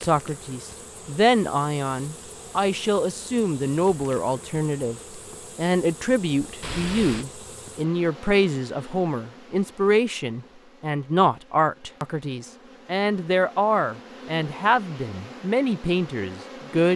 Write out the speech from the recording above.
Socrates. Then, Ion, I shall assume the nobler alternative, and attribute to you, in your praises of Homer, inspiration, and not art. Socrates. And there are, and have been, many painters, good